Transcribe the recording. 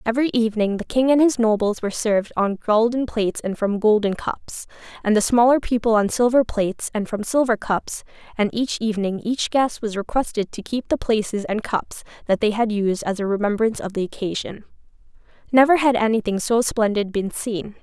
Every evening, the king and his nobles were served on golden plates and from golden cups, and the smaller people on silver plates and from silver cups, and each evening each guest was requested to keep the places and cups that they had used as a remembrance of the occasion. Never had anything so splendid been seen.